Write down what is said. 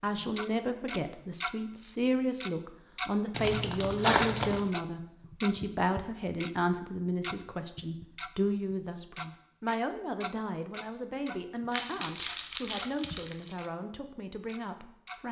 I shall never forget the sweet, serious look on the face of your lovely girl mother when she bowed her head in answer to the minister's question, "Do you thus pray?" My own mother died when I was a baby, and my aunt, who had no children of her own, took me to bring up.